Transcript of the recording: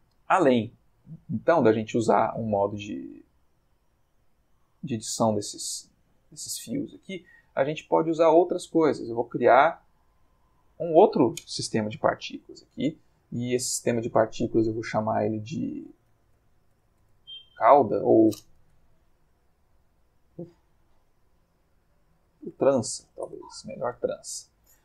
Além, então, da gente usar um modo de edição desses fios aqui, a gente pode usar outras coisas. Eu vou criar um outro sistema de partículas aqui, e esse sistema de partículas eu vou chamar ele de cauda ou trança, talvez, melhor trança.